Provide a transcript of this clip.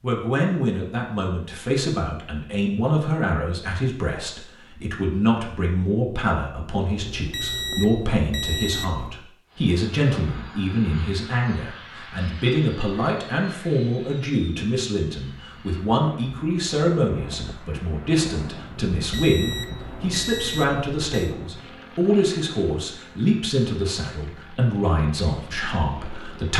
Were Gwen Wynne at that moment to face about and aim one of her arrows at his breast, it would not bring more pallor upon his cheeks, nor pain to his heart. He is a gentleman, even in his anger, and bidding a polite and formal adieu to Miss Linton, with one equally ceremonious but more distant to Miss Wynne, he slips round to the stables, orders his horse, leaps into the saddle, and rides off sharp, the